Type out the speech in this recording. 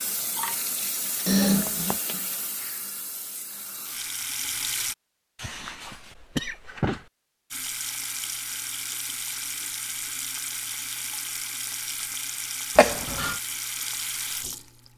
(no speech)